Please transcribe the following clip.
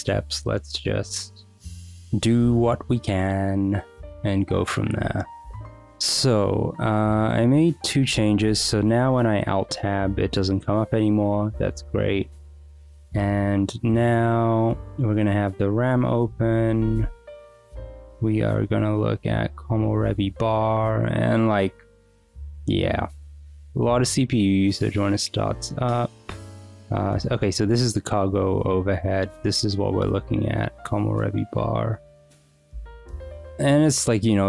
steps. Let's just do what we can and go from there. So I made 2 changes. So now when I alt tab, it doesn't come up anymore. That's great. And now we're gonna have the RAM open. We are gonna look at Komorebi bar and like, yeah, a lot of CPU usage when it starts up. Okay, so this is the cargo overhead. This is what we're looking at, Komorebi bar. And it's like, you know,